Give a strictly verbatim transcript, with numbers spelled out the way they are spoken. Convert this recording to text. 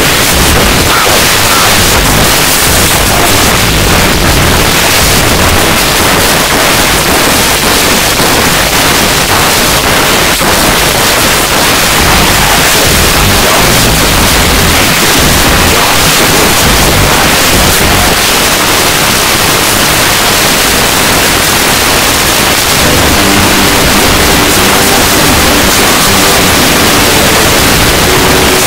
(no speech)